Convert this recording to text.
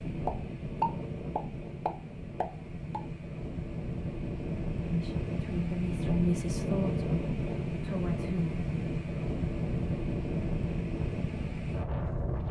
Between Mr. and Mrs. Thornton, towards whom?